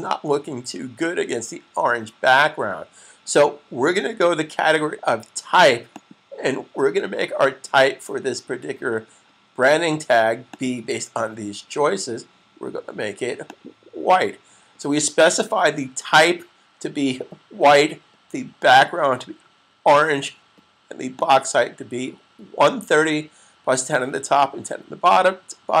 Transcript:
not looking too good against the orange background. So we're going to go to the category of type, and we're going to make our type for this particular branding tag be based on these choices. We're going to make it white. So we specify the type to be white, the background to be orange, and the box height to be 130 plus 10 on the top and 10 on the bottom.